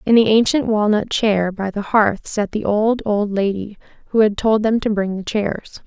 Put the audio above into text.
In the ancient walnut chair by the hearth sat the old lady who had told them to bring the chairs.